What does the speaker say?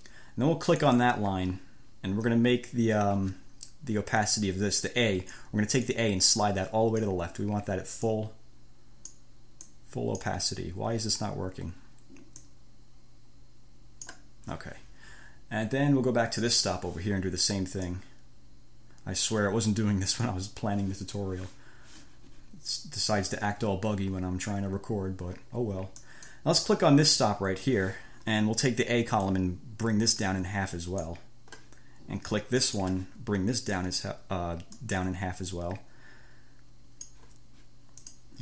then we'll click on that line, and we're going to make the opacity of this, the A. We're going to take the A and slide that all the way to the left. We want that at full opacity. Why is this not working? Okay. And then we'll go back to this stop over here and do the same thing. I swear I wasn't doing this when I was planning the tutorial. It decides to act all buggy when I'm trying to record, but oh well. Now let's click on this stop right here, and we'll take the A column and bring this down in half as well. And click this one, bring this down in half as well.